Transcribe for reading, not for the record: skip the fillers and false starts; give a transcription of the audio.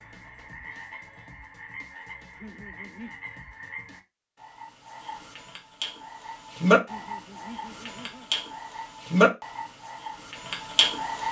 Bra-